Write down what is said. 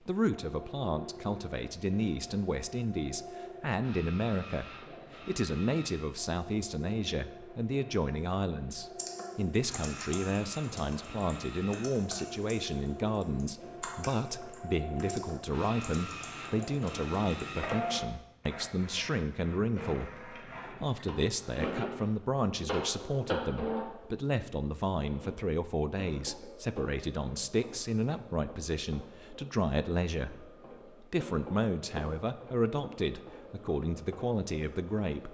the root of a plant cultivated in the East and West Indies and in America. It is a native of Southeastern Asia and the adjoining islands. In this country they are sometimes planted in a warm situation in gardens, but, being difficult to ripen, they do not arrive at perfection, makes them shrink and wrinkle. After this they are cut from the branches which supported them, but left on the vine for 3 or 4 days, separated on sticks in an upright position, to dry at leisure. Different modes, however, are adopted, according to the quality of the grape